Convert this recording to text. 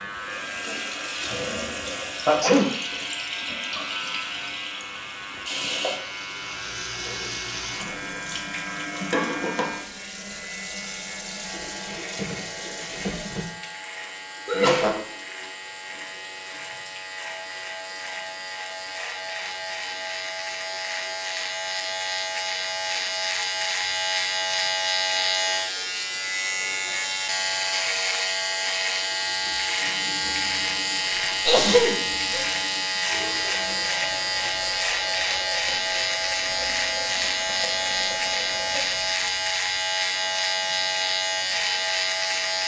(no speech)